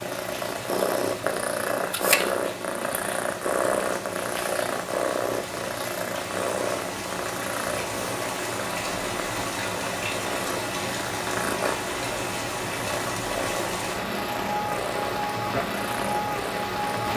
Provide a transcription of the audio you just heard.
(no speech)